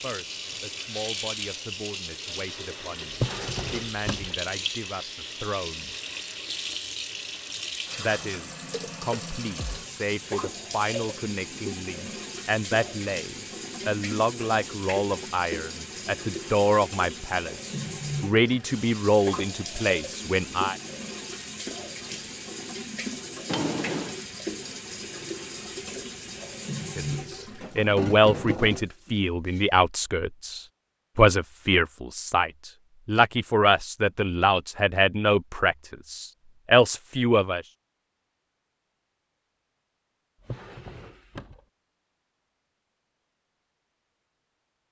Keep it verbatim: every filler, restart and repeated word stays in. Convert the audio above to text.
First, a small body of subordinates waited upon me, demanding that I give up the throne. That is, complete save for the final connecting link, and that lay, a log-like roll of iron, at the door of my palace, ready to be rolled into place when I... in a well-frequented field in the outskirts. 'Twas a fearful sight. Lucky for us that the louts had had no practice, else few of us